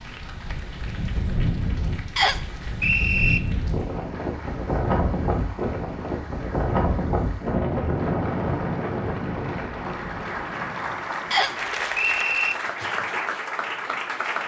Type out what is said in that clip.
(no speech)